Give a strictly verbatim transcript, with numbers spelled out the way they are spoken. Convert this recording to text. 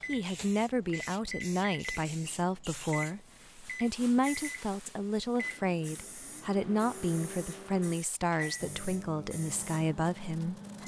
He had never been out at night by himself before, and he might have felt a little afraid had it not been for the friendly stars that twinkled in the sky above him.